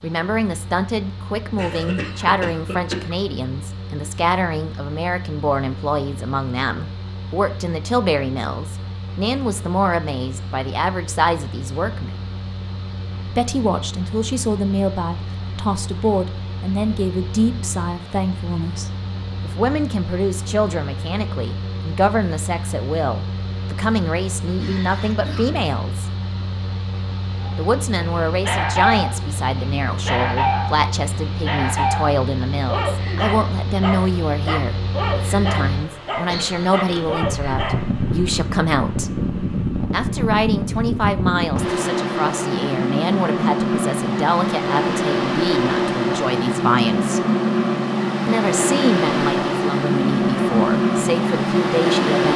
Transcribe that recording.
Remembering the stunted, quick-moving, chattering French Canadians and the scattering of American-born employees among them, who worked in the Tilbury mills, Nan was the more amazed by the average size of these workmen. Betty watched until she saw the mailbag tossed aboard and then gave a deep sigh of thankfulness. If women can produce children mechanically and govern the sex at will, the coming race need be nothing but females. The woodsmen were a race of giants beside the narrow-shouldered, flat-chested pygmies who toiled in the mills. I won't let them know you are here, but sometimes, when I'm sure nobody will interrupt, you shall come out. After riding 25 miles through such a frosty air, Nan would have had to possess a delicate appetite indeed not to enjoy these viands. Never seen men like these lumbermen eat before, save for the few days she had been